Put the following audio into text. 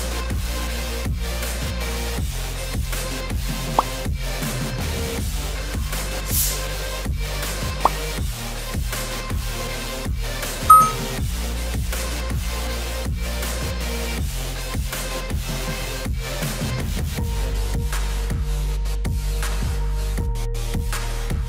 (no speech)